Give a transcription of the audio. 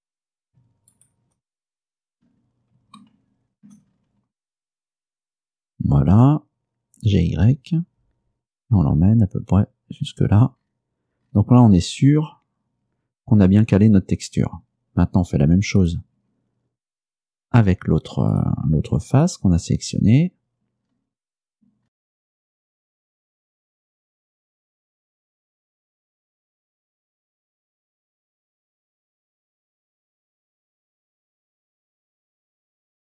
Voilà, GY, on l'emmène à peu près jusque là. Donc là on est sûr qu'on a bien calé notre texture. Maintenant on fait la même chose avec l'autre face qu'on a sélectionnée.